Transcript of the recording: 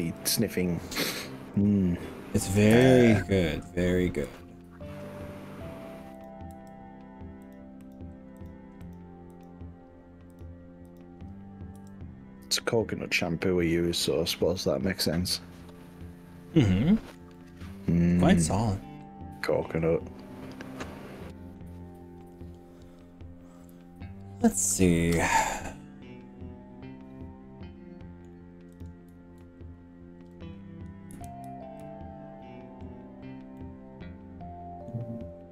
sniffing. It's very good, very good. It's coconut shampoo we use, so I suppose that makes sense. Quite solid. Coconut. Let's see.